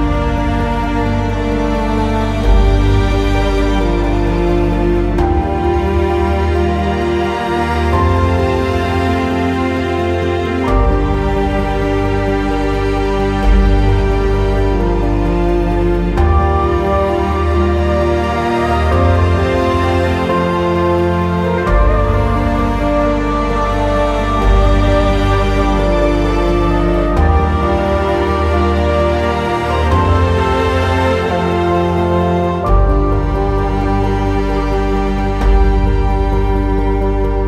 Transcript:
(no speech)